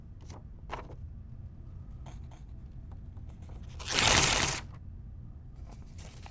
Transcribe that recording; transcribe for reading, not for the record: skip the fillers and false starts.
(no speech)